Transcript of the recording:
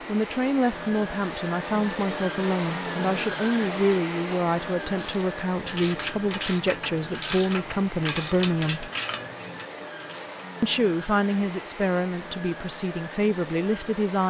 When the train left Northampton I found myself alone, and I should only weary you were I to attempt to recount the troubled conjectures that bore me company to Birmingham. Fu, finding his experiment to be proceeding favourably, lifted his eye